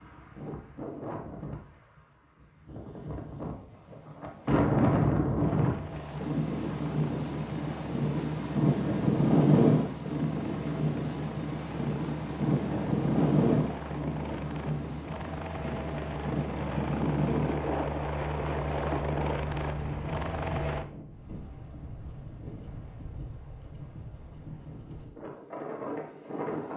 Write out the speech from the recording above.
(no speech)